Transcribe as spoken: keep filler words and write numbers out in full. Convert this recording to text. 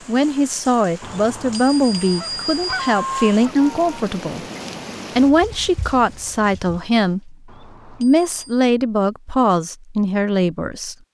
When he saw it, Buster Bumblebee couldn't help feeling uncomfortable. And when she caught sight of him, Miss Ladybug paused in her labors.